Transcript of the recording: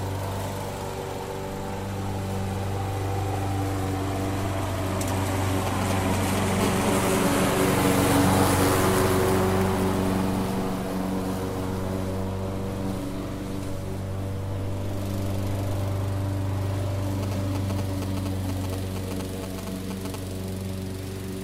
(no speech)